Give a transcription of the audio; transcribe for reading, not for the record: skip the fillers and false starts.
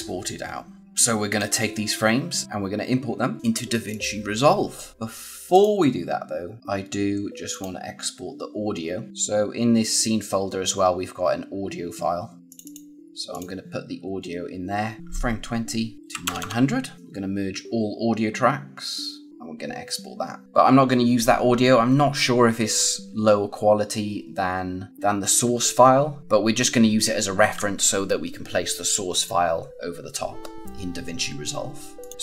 exported out. So we're going to take these frames and we're going to import them into DaVinci Resolve. Before we do that though, I do just want to export the audio. So in this scene folder as well, we've got an audio file. So I'm going to put the audio in there, frame 20 to 900. We're going to merge all audio tracks and we're going to export that. But I'm not going to use that audio. I'm not sure if it's lower quality than the source file, but we're just going to use it as a reference so that we can place the source file over the top in DaVinci Resolve.